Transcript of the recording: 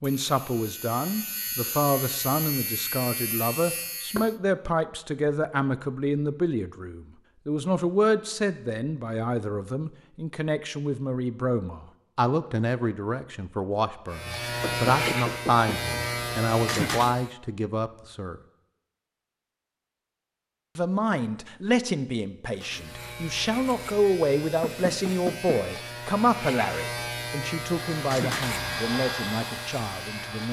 When supper was done, the father, son and the discarded lover smoked their pipes together amicably in the billiard room. There was not a word said then by either of them in connection with Marie Bromar. I looked in every direction for Washburn, but I could not find him, and I was obliged to give up the search. Never mind, let him be impatient. You shall not go away without blessing your boy. Come up, Alaric. And she took him by the hand and led him like a child into the